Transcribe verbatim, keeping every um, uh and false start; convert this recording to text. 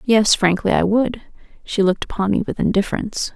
Yes, frankly, I would. She looked upon me with indifference.